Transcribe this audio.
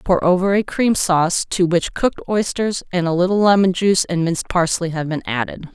Pour over a cream sauce to which cooked oysters and a little lemon juice and minced parsley have been added.